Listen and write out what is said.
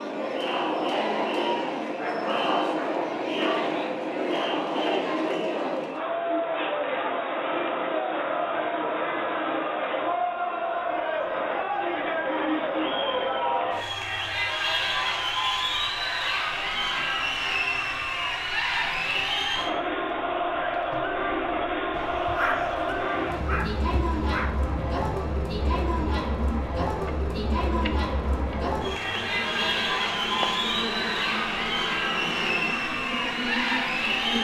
(no speech)